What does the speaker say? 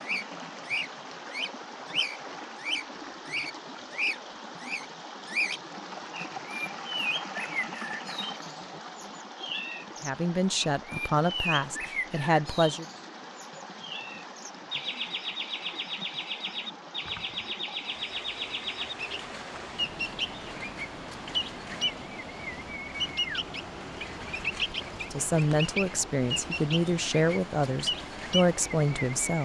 Having been shut upon a past that had pleasure. To some mental experience he could neither share with others nor explain to himself.